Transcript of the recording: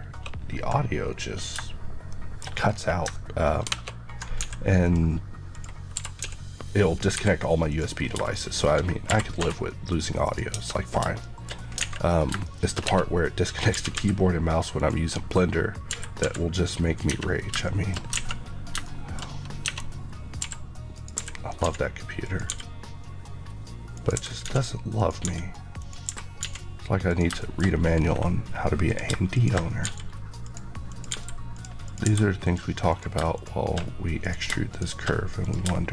the audio just cuts out, and it'll disconnect all my USB devices. So I mean, I could live with losing audio. It's like fine. It's the part where it disconnects the keyboard and mouse when I'm using Blender that will just make me rage. I mean, I love that computer, but it just doesn't love me. It's like I need to read a manual on how to be an AMD owner. These are the things we talked about while we extrude this curve, and we wonder